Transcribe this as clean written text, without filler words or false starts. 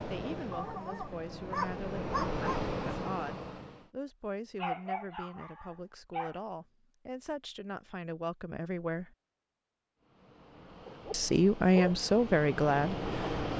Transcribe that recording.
They even welcomed those boys who were rather like quirky but odd, those boys who had never been at a public school at all, and such do not find a welcome everywhere. See, I am so very glad.